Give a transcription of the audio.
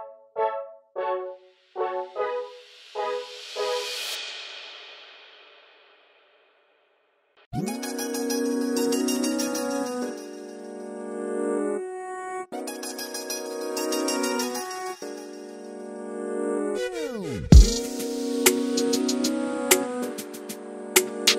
(no speech)